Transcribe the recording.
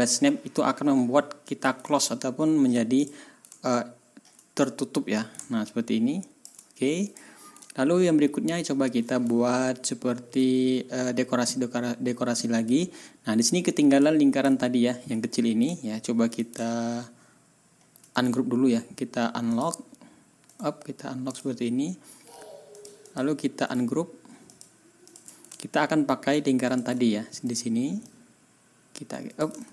snap itu akan membuat kita close ataupun menjadi tertutup ya. Nah, seperti ini. Oke. Lalu yang berikutnya coba kita buat seperti dekorasi lagi. Nah, di sini ketinggalan lingkaran tadi ya, yang kecil ini ya. Coba kita ungroup dulu ya. Kita unlock. Kita unlock seperti ini. Lalu kita ungroup. Kita akan pakai lingkaran tadi ya di sini. Kita